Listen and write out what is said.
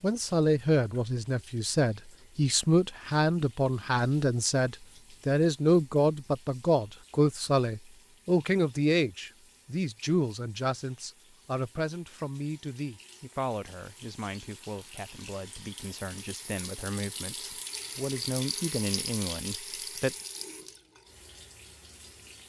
When Saleh heard what his nephew said, he smote hand upon hand and said, "There is no god but the God." Quoth Saleh, "O King of the Age, these jewels and jacinths are a present from me to thee." He followed her, his mind too full of cat and blood to be concerned just then with her movements. What is known even in England, that